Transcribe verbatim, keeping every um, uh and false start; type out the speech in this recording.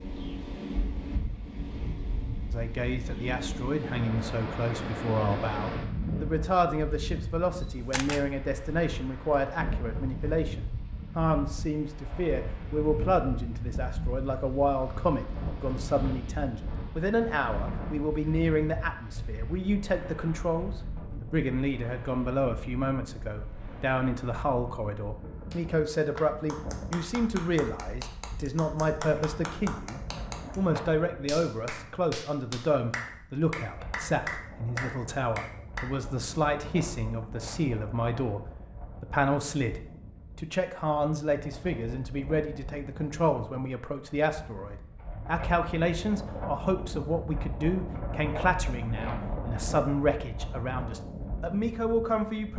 As I gazed at the asteroid hanging so close before our bow, the retarding of the ship's velocity when nearing a destination required accurate manipulation. Hans seems to fear we will plunge into this asteroid like a wild comet gone suddenly tangent. Within an hour, we will be nearing the atmosphere. Will you take the controls? The brigand leader had gone below a few moments ago, down into the hull corridor. Nico said abruptly, "You seem to realize it is not my purpose to kill you." Almost directly over us, close under the dome, the lookout sat in his little tower. There was the slight hissing of the seal of my door. The panel slid. To check Hans' latest figures and to be ready to take the controls when we approach the asteroid. Our calculations, our hopes of what we could do, came clattering now in a sudden wreckage around us. "Miko will come for you